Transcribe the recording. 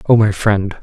Oh my friend,